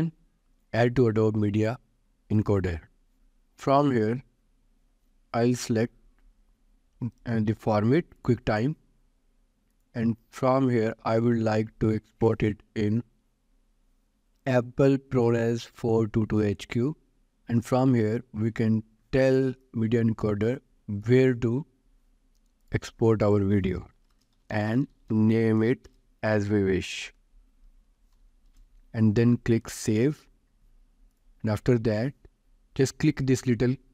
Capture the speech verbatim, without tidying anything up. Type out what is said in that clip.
add to Adobe Media Encoder. From here, I'll select and the format QuickTime, and from here I would like to export it in Apple ProRes four twenty-two H Q, and from here we can tell Media Encoder where to export our video and name it as we wish, and then click save. And after that, just click this little